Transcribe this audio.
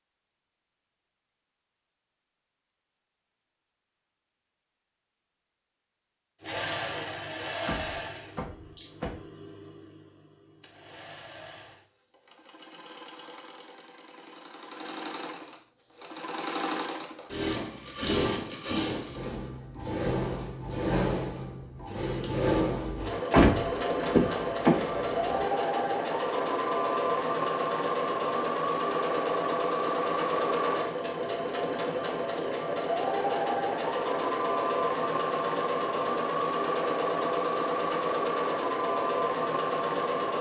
(no speech)